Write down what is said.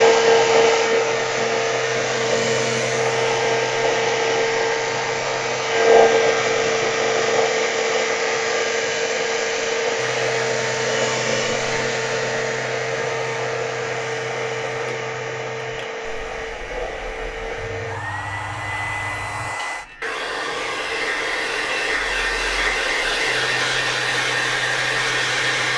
(no speech)